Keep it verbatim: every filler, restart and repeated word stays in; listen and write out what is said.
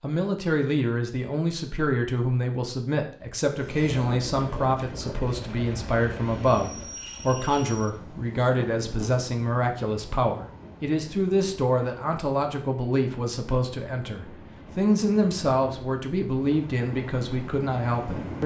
A military leader is the only superior to whom they will submit, except occasionally some prophet supposed to be inspired from above, or conjurer regarded as possessing miraculous power. It is through this door that ontological belief was supposed to enter. Things in themselves were to be believed in because we could not help it.